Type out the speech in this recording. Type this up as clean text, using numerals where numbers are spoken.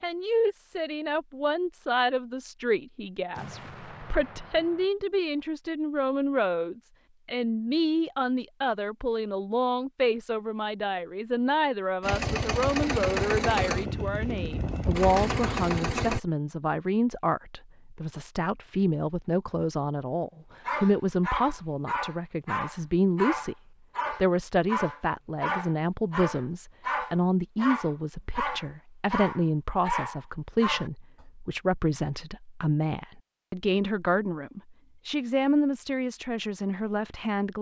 "And you sitting up one side of the street," he gasped, "pretending to be interested in Roman roads, and me on the other pulling a long face over my diaries, and neither of us with a Roman road or a diary to our name." The walls were hung with specimens of Irene's art. There was a stout female with no clothes on at all, whom it was impossible not to recognize as being Lucy. There were studies of fat legs and ample bosoms, and on the easel was a picture, evidently in process of completion, which represented a man. Had gained her garden room. She examined the mysterious treasures in her left hand